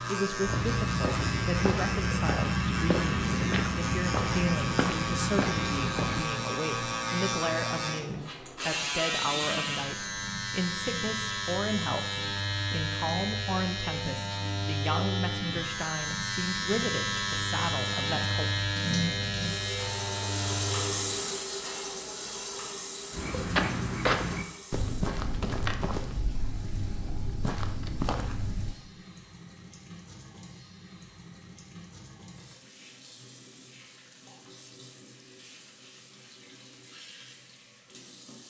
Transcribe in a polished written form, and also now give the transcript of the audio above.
It was with difficulty that he reconciled his dreamings and incoherent feelings with the certainty of being awake in the glare of noon, at the dead hour of night. In sickness or in health, in calm or in tempest, the young Metzengerstein seemed riveted to the saddle of that colt.